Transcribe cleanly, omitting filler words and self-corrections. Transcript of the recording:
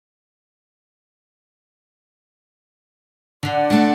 (no speech)